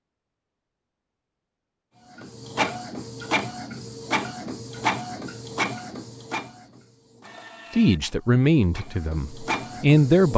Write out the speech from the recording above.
that remained to them, and thereby